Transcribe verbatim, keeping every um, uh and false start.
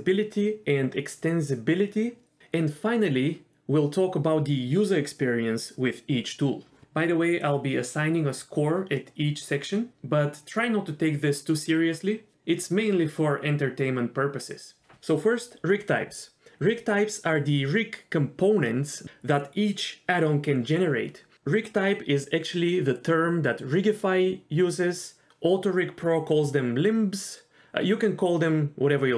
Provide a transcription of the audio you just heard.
accessibility and extensibility. And finally, we'll talk about the user experience with each tool. By the way, I'll be assigning a score at each section, but try not to take this too seriously. It's mainly for entertainment purposes. So first, rig types. Rig types are the rig components that each add-on can generate. Rig type is actually the term that Rigify uses. AutoRig Pro calls them limbs. Uh, you can call them whatever you